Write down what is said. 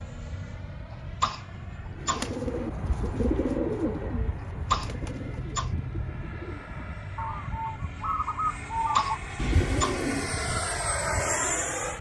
(no speech)